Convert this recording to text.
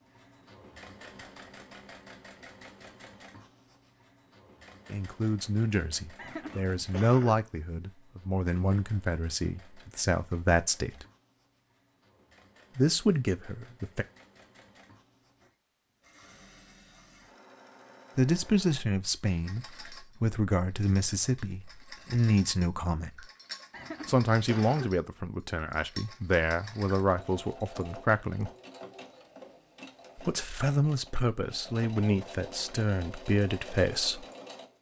includes New Jersey. There is no likelihood of more than one confederacy to the south of that state. This would give her the disposition of Spain with regard to the Mississippi needs no comment. Sometimes he longed to be at the front with Lieutenant Ashby, there where the rifles were often crackling. What fathomless purpose lay beneath that stern, bearded face?